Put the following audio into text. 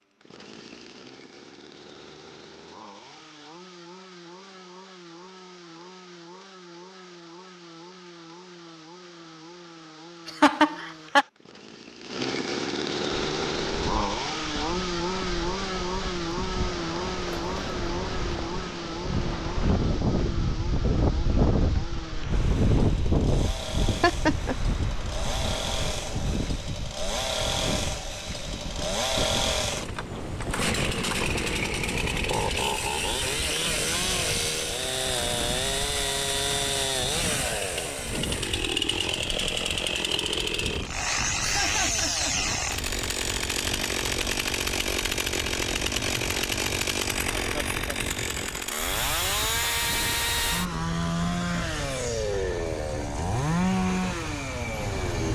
(no speech)